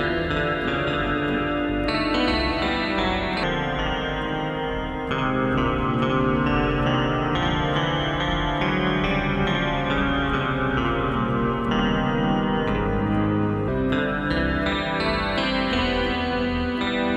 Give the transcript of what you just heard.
(no speech)